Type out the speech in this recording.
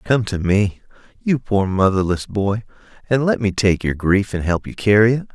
Come to me, you poor motherless boy, and let me take your grief and help you carry it.